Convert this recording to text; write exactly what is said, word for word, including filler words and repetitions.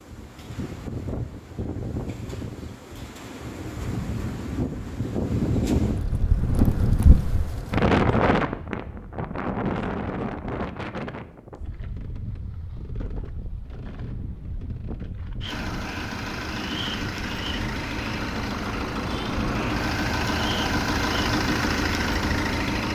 (no speech)